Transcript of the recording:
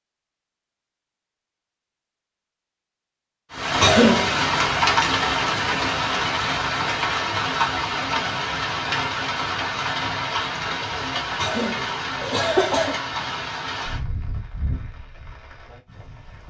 (no speech)